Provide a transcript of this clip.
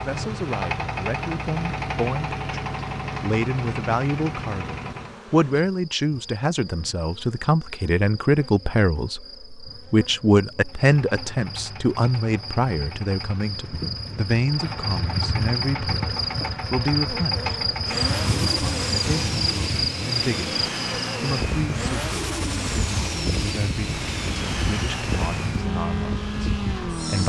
Vessels arriving directly from foreign countries, laden with valuable cargo, would rarely choose to hazard themselves to the complicated and critical perils which would attend attempts to unlade prior to their coming to me. The veins of commerce in every port will be replenished, from a free circulation of every British commodities and armaments, and